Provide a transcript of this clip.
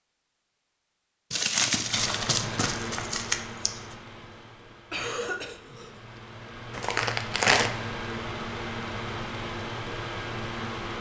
(no speech)